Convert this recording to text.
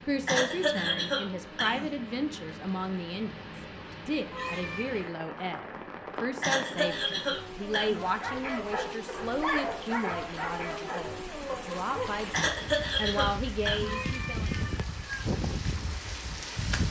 Crusoe's return and his private adventures among the Indians did at a very low ebb. Crusoe saved him. He lay watching the moisture slowly accumulate in the bottom of the hold, drop by drop, and while he gazed, he fell into